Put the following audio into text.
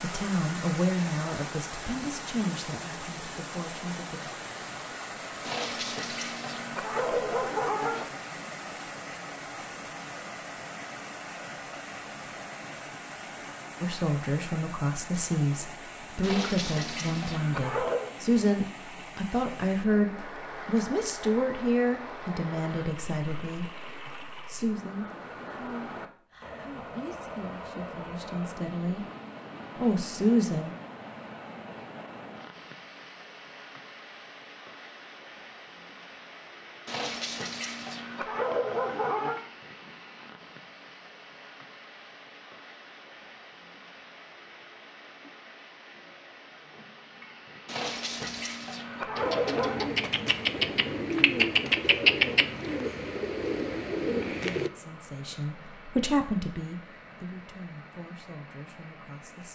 The town, aware now of the stupendous change that happened to the fortunes of the soldiers from across the seas, 3 crippled, 1 blinded. "Susan, I thought I heard... Was Miss Stewart here?" he demanded excitedly. "Susan, how is he?" she finished unsteadily. "Oh, Susan!" Sensation, which happened to be the return of 4 soldiers from across the sea.